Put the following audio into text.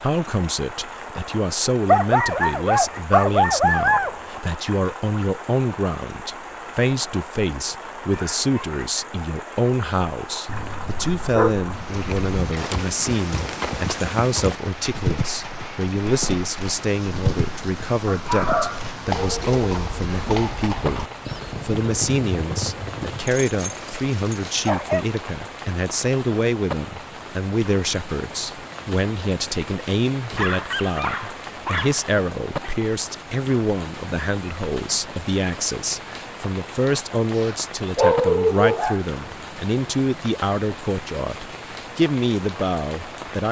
How comes it that you are so lamentably less valiant now that you are on your own ground, face to face with the suitors in your own house? The two fell in with one another in Messene, at the house of Ortichilus, where Ulysses was staying in order to recover a debt that was owing from the whole people. For the Messenians had carried off 300 sheep from Ithaca, and had sailed away with them, and with their shepherds. When he had taken aim, he let fly, and his arrow pierced every one of the handle holes of the axes, from the first onwards till it had gone right through them, and into the outer courtyard. "Give me the bow, that